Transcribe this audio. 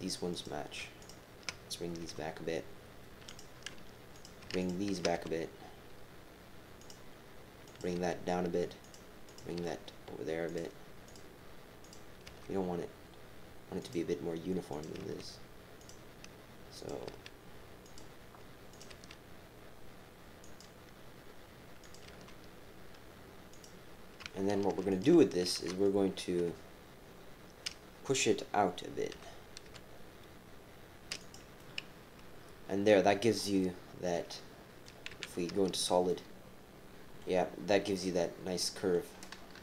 These ones match. Let's bring these back a bit. Bring these back a bit. Bring that down a bit. Bring that over there a bit. You don't want it. I want it to be a bit more uniform than this. So and then what we're going to do with this is we're going to push it out a bit. And there, that gives you that, if we go into solid, yeah, that gives you that nice curve.